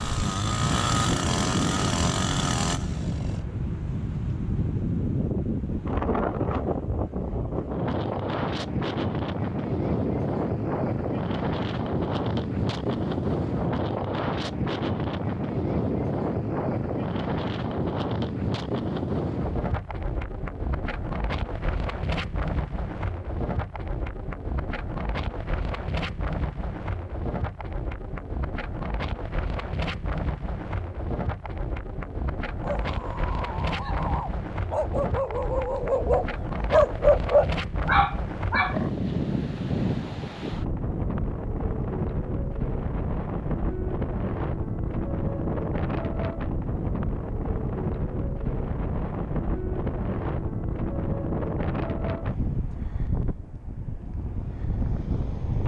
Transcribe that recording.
(no speech)